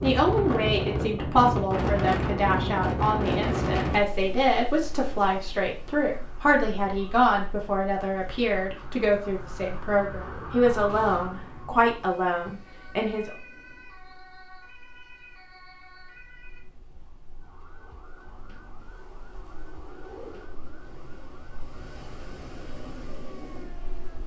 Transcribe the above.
The only way it seemed possible for them to dash out on the instant as they did was to fly straight through. Hardly had he gone before another appeared to go through the same program. He was alone, quite alone, in his